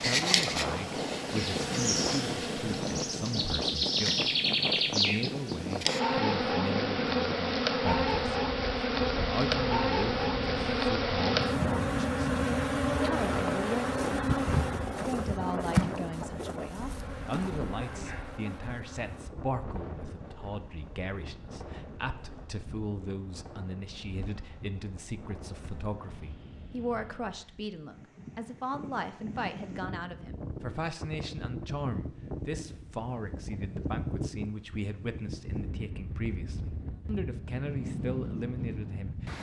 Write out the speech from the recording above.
Carrying a die was indisputable proof of some person's guilt. He made our way toward a familiar building by the Texans. I told him to live with this so-called knowledge. Don't at all like you going such a way off. Under the lights, the entire set sparkled with a tawdry garishness, apt to fool those uninitiated into the secrets of photography. He wore a crushed, beaten look, as if all the life and fight had gone out of him. For fascination and charm, this far exceeded the banquet scene which we had witnessed in The Taking previously. I wondered if Kennedy still eliminated him